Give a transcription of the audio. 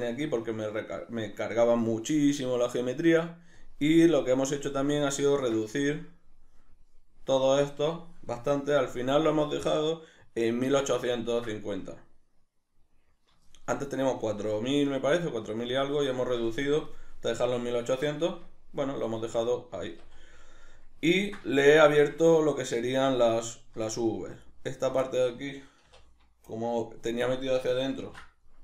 aquí porque me cargaba muchísimo la geometría, y lo que hemos hecho también ha sido reducir todo esto bastante. Al final lo hemos dejado en 1850. Antes teníamos 4000, me parece, 4000 y algo, y hemos reducido hasta dejarlo en 1800. Bueno, lo hemos dejado ahí. Y le he abierto lo que serían las UV. Esta parte de aquí, como tenía metido hacia adentro,